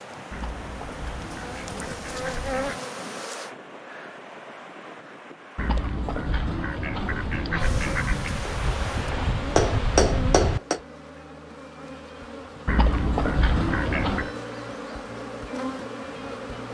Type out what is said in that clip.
(no speech)